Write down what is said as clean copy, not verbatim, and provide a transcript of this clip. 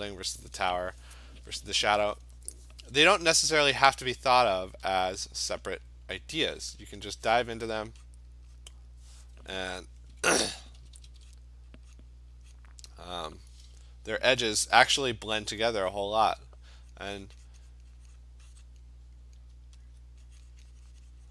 versus the tower versus the shadow, they don't necessarily have to be thought of as separate ideas. You can just dive into them and their edges actually blend together a whole lot. And